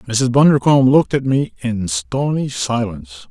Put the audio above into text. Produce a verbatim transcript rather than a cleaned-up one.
Missus Bundercombe looked at me in stony silence.